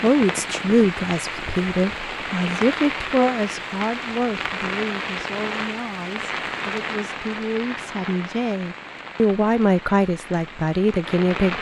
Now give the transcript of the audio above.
Oh, it's true, gasped Peter, as if it were as hard work to believe his own eyes as it was to believe Sammy Jay. Why my kite is like Buddy the guinea pig